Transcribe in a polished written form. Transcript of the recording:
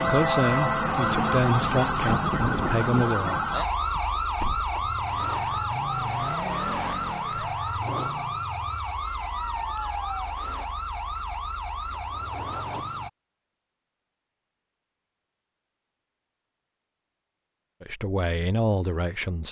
So saying, he took down his flat cap from its peg on the wall. Stretched away in all directions.